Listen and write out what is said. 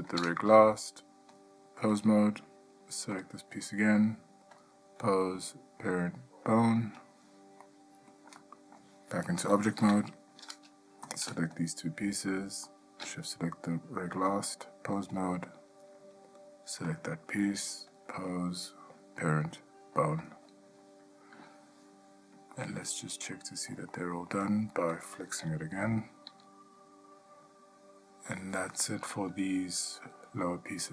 the rig last, pose mode, select this piece again, pose, parent, bone, back into object mode, select these two pieces, shift select the rig last, pose mode, select that piece, pose, parent, bone. And let's just check to see that they're all done by flexing it again. And that's it for these lower pieces.